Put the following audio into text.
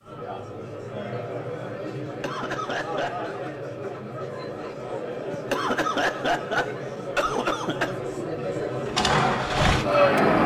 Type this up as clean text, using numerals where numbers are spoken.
(no speech)